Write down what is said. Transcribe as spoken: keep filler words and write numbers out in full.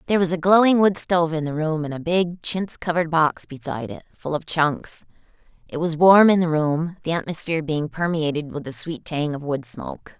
There was a glowing wood stove in the room and a big, chintz-covered box beside it, full of chunks. It was warm in the room, the atmosphere being permeated with the sweet tang of wood smoke.